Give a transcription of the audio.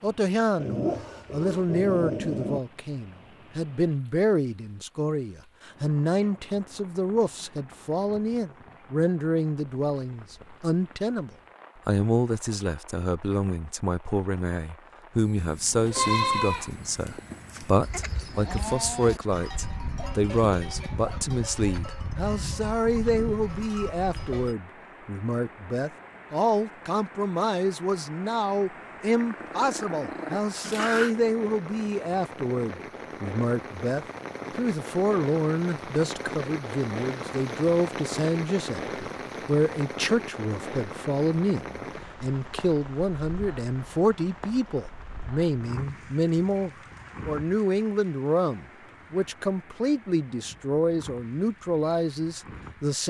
Otohiano, a little nearer to the volcano, had been buried in scoria, and 9/10 of the roofs had fallen in, rendering the dwellings untenable. I am all that is left of her belonging to my poor Renee, whom you have so soon forgotten, sir. But, like a phosphoric light, they rise but to mislead. How sorry they will be afterward, remarked Beth. All compromise was now impossible. How sorry they will be afterward, remarked Beth. Through the forlorn, dust-covered vineyards they drove to San Giuseppe, where a church roof had fallen in and killed 140 people, maiming many more. Or New England rum, which completely destroys or neutralizes the